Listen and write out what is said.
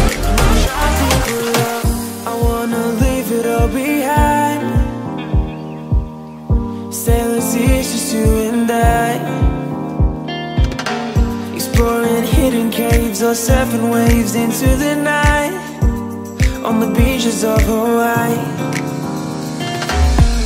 I wanna leave it all behind. Stainless issues, you and I, exploring hidden caves or surfing waves into the night on the beaches of Hawaii.